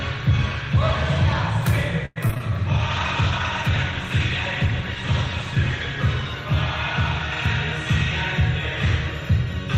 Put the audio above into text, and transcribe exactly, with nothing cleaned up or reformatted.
(no speech)